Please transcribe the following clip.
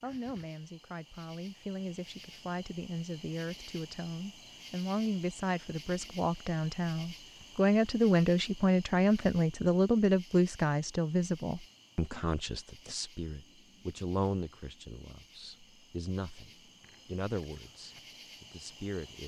"Oh no, Mamsie," cried Polly, feeling as if she could fly to the ends of the earth to atone, and longing beside for the brisk walk downtown. Going up to the window, she pointed triumphantly to the little bit of blue sky still visible. "I'm conscious that the Spirit, which alone the Christian loves, is nothing. In other words, that the Spirit